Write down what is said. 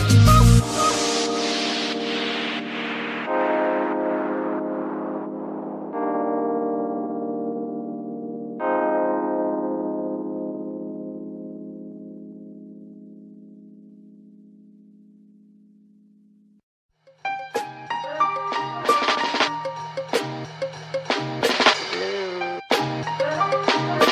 (no speech)